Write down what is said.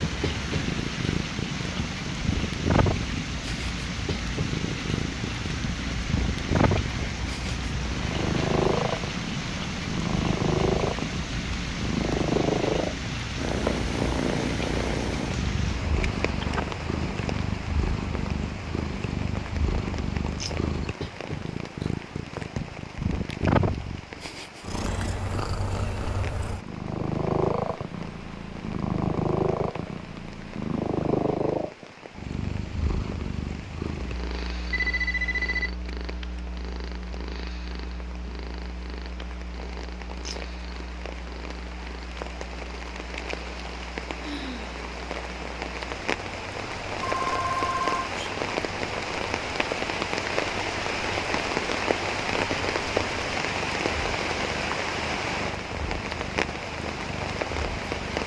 (no speech)